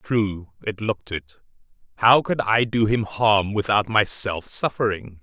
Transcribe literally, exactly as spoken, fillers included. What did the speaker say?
True, it looked it. How could I do him harm without myself suffering?